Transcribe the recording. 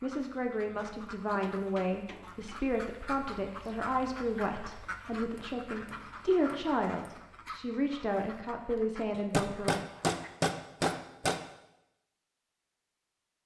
Mrs. Gregory must have divined in a way the spirit that prompted it, for her eyes grew wet, and with a choking, "Dear child," she reached out and caught Billy's hand in both her own.